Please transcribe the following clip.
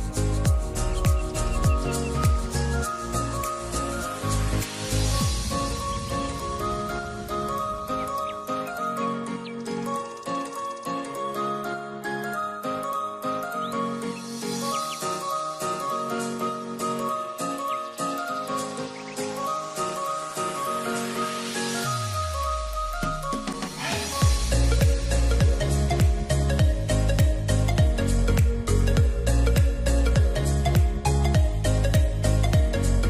(no speech)